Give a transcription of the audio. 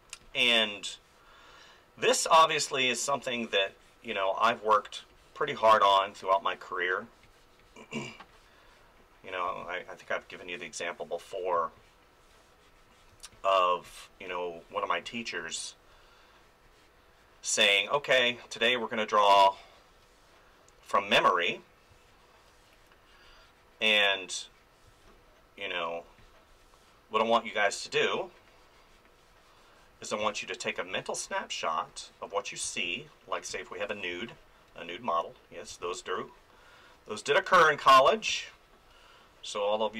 And this obviously is something that, you know, I've worked pretty hard on throughout my career. You know, I think I've given you the example before of, you know, one of my teachers saying, okay, today we're going to draw from memory, and, you know, what I want you guys to do is I want you to take a mental snapshot of what you see, like say if we have a nude model. Yes, those did occur in college. So all of you